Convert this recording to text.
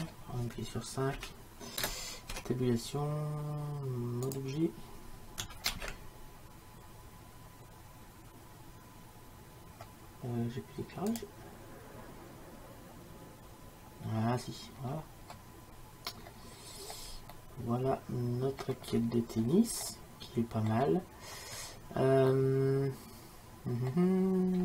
On clique sur 5. Tabulation, mode objet. J'ai plus d'éclairage. Ah si, voilà. Voilà notre raquette de tennis qui est pas mal.